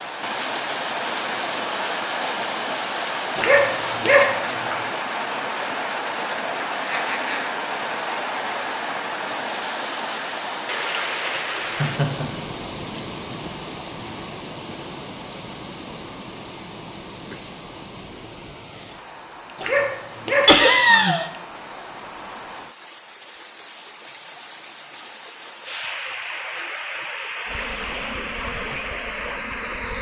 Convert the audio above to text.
(no speech)